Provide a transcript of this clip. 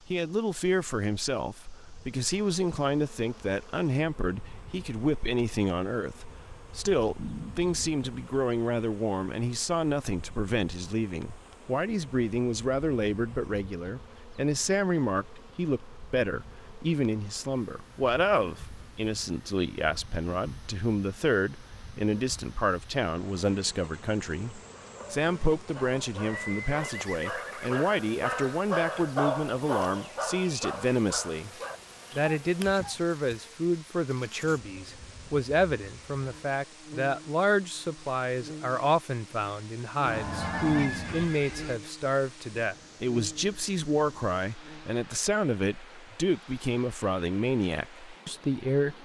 He had little fear for himself, because he was inclined to think that, unhampered, he could whip anything on earth. Still, things seemed to be growing rather warm, and he saw nothing to prevent his leaving. Whitey's breathing was rather labored but regular, and as Sam remarked, he looked better, even in his slumber. "What of?" innocently asked Penrod, to whom the third, in a distant part of town, was undiscovered country. Sam poked the branch at him from the passageway, and Whitey, after one backward movement of alarm, seized it venomously. That it did not serve as food for the mature bees was evident from the fact that large supplies are often found in hives whose inmates have starved to death. It was Gypsy's war cry, and at the sound of it, Duke became a frothing maniac. The air